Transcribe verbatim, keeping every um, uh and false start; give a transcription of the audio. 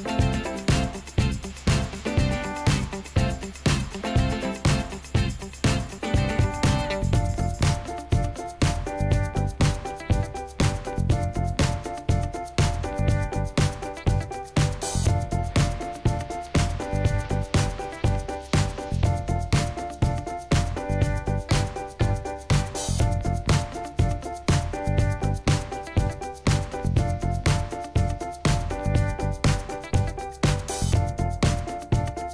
(no speech)